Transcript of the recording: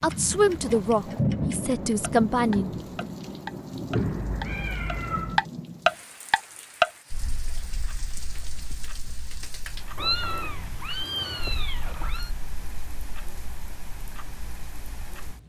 "I'll swim to the rock," he said to his companion.